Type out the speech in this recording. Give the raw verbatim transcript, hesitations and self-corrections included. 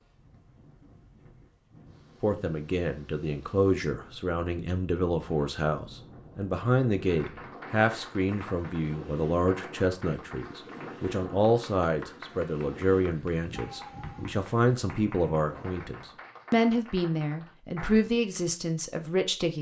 Report them again to the enclosure surrounding M. de Villefort's house, and behind the gate, half screened from view by the large chestnut trees, which on all sides spread their luxuriant branches, we shall find some people of our acquaintance. Men have been there, and prove the existence of rich diggings.